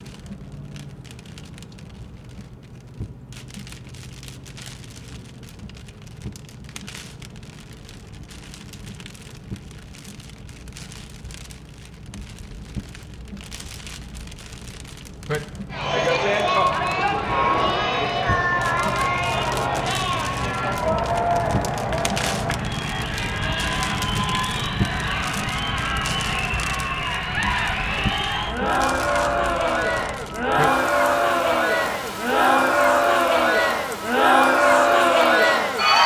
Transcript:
(no speech)